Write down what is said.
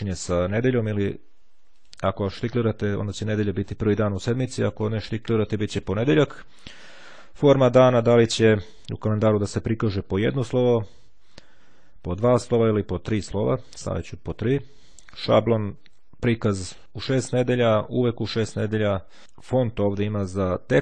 sa nedjeljom, ili ako štiklirate, onda će nedjelja biti prvi dan u sedmici, ako ne štiklirate, bit će ponedjeljak. Forma dana, da li će u kalendaru da se prikaže po jedno slovo, po 2 slova ili po 3 slova, stavit ću po 3. Šablon, prikaz u 6 nedjelja, uvek u 6 nedjelja. Font ovdje ima za tekst.